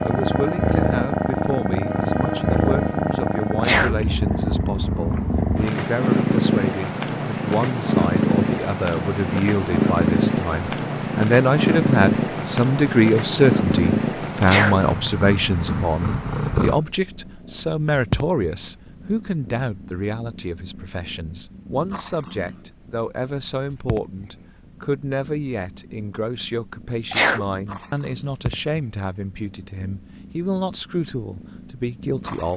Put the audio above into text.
I was willing to have before me as much of the workings of your wide relations as possible, being verily persuaded that one side or the other would have yielded by this time, and then I should have had some degree of certainty to found my observations upon. The object so meritorious, who can doubt the reality of his professions? One subject, though ever so important, could never yet engross your capacious mind. Man is not ashamed to have imputed to him, he will not scruple to be guilty of,